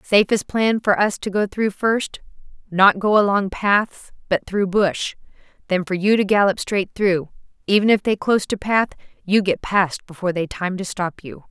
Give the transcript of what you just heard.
Safest plan for us to go through first? Not go along paths, but through bush. Then for you to gallop straight through. Even if they close to path, you get past before they time to stop you.